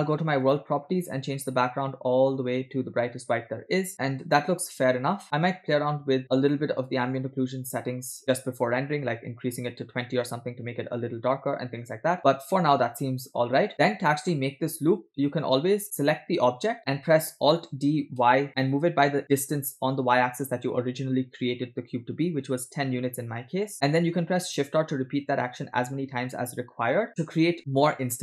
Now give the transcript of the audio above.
I'll go to my world properties and change the background all the way to the brightest white there is, and that looks fair enough. I might play around with a little bit of the ambient occlusion settings just before rendering, like increasing it to 20 or something to make it a little darker and things like that. But for now, that seems all right. Then to actually make this loop, you can always select the object and press Alt-D-Y and move it by the distance on the y-axis that you originally created the cube to be, which was 10 units in my case. And then you can press Shift-R to repeat that action as many times as required to create more instances